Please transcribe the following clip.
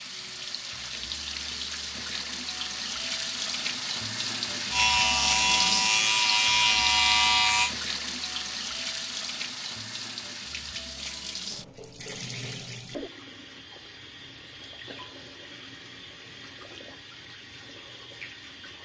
(no speech)